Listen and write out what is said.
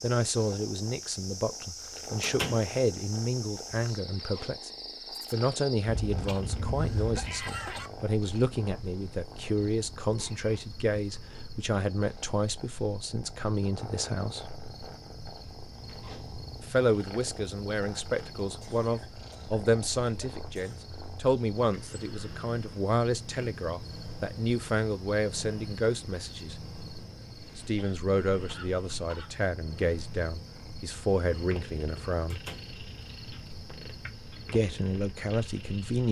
Then I saw that it was Nixon the butler, and shook my head in mingled anger and perplexity. For not only had he advanced quite noiselessly, but he was looking at me with that curious, concentrated gaze which I had met twice before since coming into this house. A fellow with whiskers and wearing spectacles, one of them scientific gents, told me once that it was a kind of wireless telegraph, that newfangled way of sending ghost messages. Stevens rode over to the other side of Tad and gazed down, his forehead wrinkling in a frown. Get in a locality convenient